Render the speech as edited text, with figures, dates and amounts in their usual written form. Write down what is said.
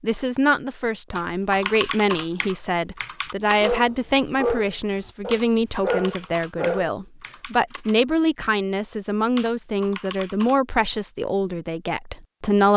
"This is not the first time, by a great many," he said, "that I have had to thank my parishioners for giving me tokens of their goodwill. But neighbourly kindness is among those things that are the more precious the older they get.